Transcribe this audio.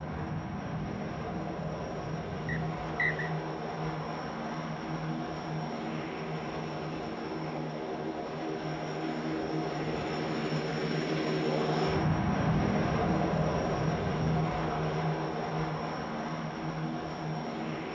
(no speech)